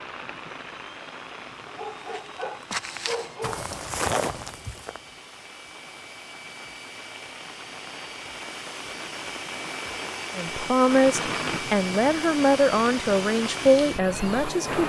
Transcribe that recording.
And promised, and led her mother on to arrange fully as much as could